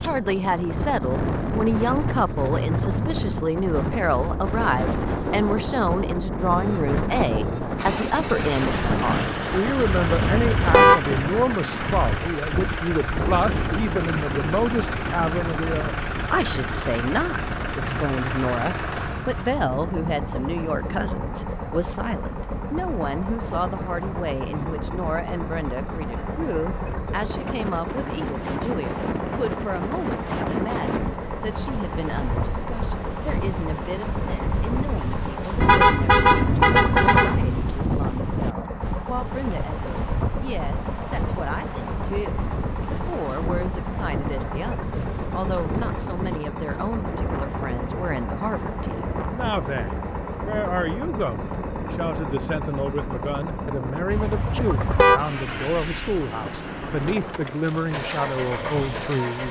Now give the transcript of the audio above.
Hardly had he settled when a young couple in suspiciously new apparel arrived and were shown into drawing room A at the upper end of the car. Do you remember any act of enormous folly at which you would blush even in the remotest cavern of the earth? I should say not, exclaimed Nora. But Belle, who had some New York cousins, was silent. No one who saw the hearty way in which Nora and Brenda greeted Ruth as she came up with Edith and Julia could for a moment have imagined that she had been under discussion. There isn't a bit of sense in knowing people that you've never seen in human society, responded Belle, while Brenda echoed, yes, that's what I think too. The four were as excited as the others, although not so many of their own particular friends were in the Harvard team. Now then, where are you going? Shouted the sentinel with the gun. The merriment of children round the door of the schoolhouse, beneath the glimmering shadow of old trees.